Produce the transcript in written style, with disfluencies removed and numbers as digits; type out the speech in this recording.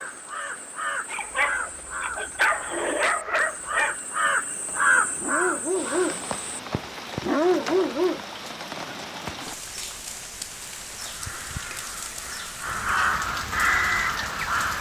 (no speech)